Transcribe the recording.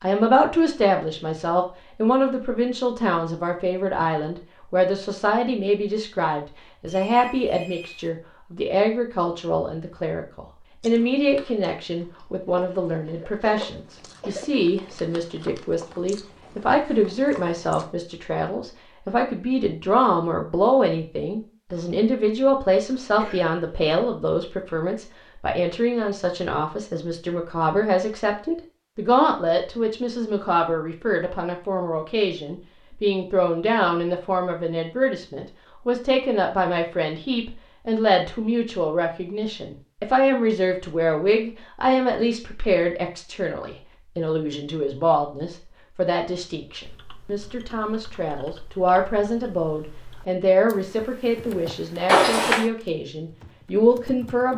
I am about to establish myself in one of the provincial towns of our favored island, where the society may be described as a happy admixture of the agricultural and the clerical, in immediate connection with one of the learned professions. You see, said Mr. Dick wistfully, if I could exert myself, Mr. Traddles, if I could beat a drum or blow anything, does an individual place himself beyond the pale of those preferments by entering on such an office as Mr. Micawber has accepted? The gauntlet to which Mrs. Micawber referred upon a former occasion, being thrown down in the form of an advertisement, was taken up by my friend Heep and led to mutual recognition. If I am reserved to wear a wig, I am at least prepared externally, in allusion to his baldness, for that distinction. Mr. Thomas Traddles, to our present abode, and there reciprocate the wishes natural to the occasion, you will confer